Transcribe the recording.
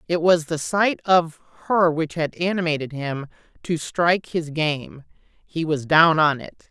It was the sight of her which had animated him to strike his game. He was down on it.